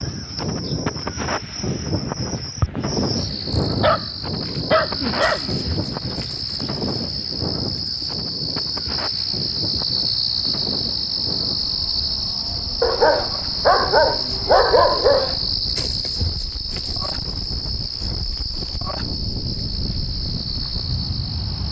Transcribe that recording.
(no speech)